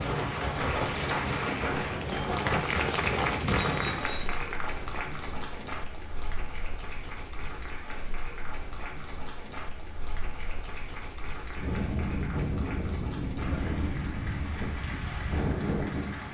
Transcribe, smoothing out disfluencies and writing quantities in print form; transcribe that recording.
(no speech)